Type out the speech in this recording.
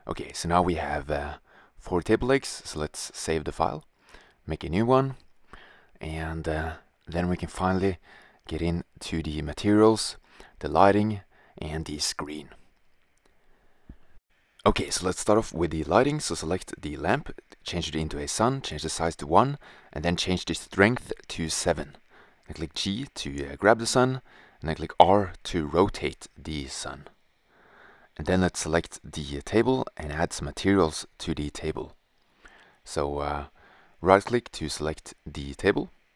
Okay, so now we have 4 table legs, so let's save the file, make a new one, and then we can finally get into the materials, the lighting, and the screen. Okay, so let's start off with the lighting. So select the lamp, change it into a sun, change the size to 1, and then change the strength to 7. And click G to grab the sun, and then click R to rotate the sun. And then let's select the table and add some materials to the table. So right click to select the table,